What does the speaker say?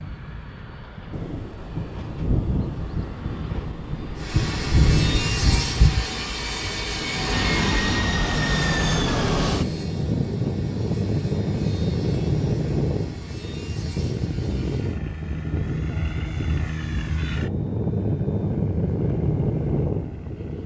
(no speech)